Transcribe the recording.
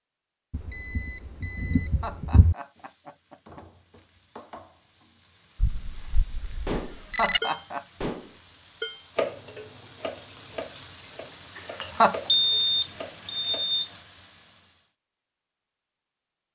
(no speech)